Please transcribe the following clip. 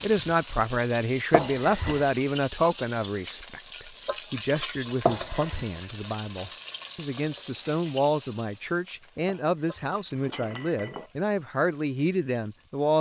It is not proper that he should be left without even a token of respect." He gestured with his plump hand to the Bible. "It is against the stone walls of my church and of this house in which I live, and I have hardly heeded them. The walls